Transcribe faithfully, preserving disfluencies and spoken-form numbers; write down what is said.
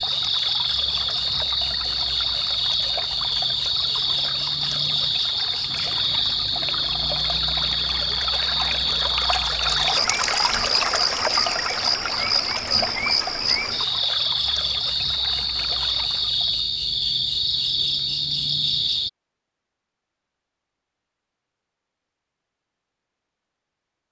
(no speech)